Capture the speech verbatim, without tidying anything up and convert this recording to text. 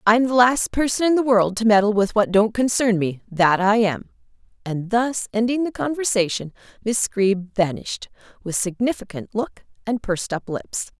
I'm the last person in the world to meddle with what don't concern me, that I am." And thus, ending the conversation, Miss Greeb vanished, with significant look and pursed-up lips.